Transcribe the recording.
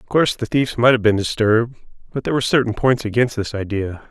Of course, the thieves might have been disturbed, but there were certain points against this idea.